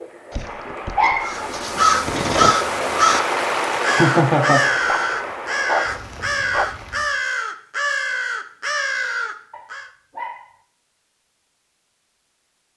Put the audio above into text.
(no speech)